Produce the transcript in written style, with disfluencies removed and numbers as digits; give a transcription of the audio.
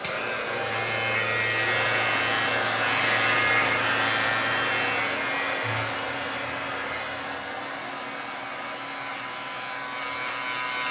(no speech)